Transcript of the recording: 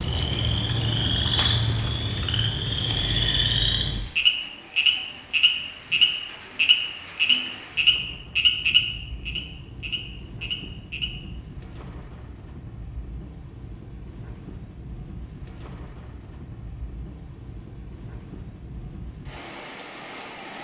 (no speech)